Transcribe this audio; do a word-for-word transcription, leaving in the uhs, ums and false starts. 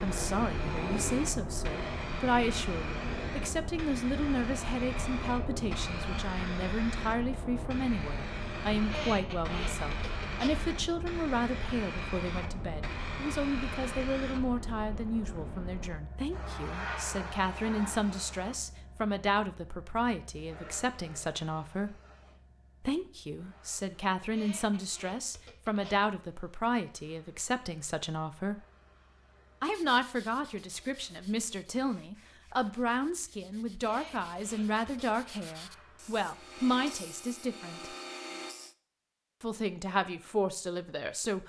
I'm sorry to hear you say so, sir, but I assure you, excepting those little nervous headaches and palpitations which I am never entirely free from anyway, I am quite well myself, and if the children were rather pale before they went to bed, it was only because they were a little more tired than usual from their journey. Thank you, said Catherine in some distress, from a doubt of the propriety of accepting such an offer. Thank you, said Catherine in some distress, from a doubt of the propriety of accepting such an offer. I have not forgot your description of Mister Tilney, a brown skin with dark eyes and rather dark hair. Well, my taste is different. Thing to have you forced to live there, so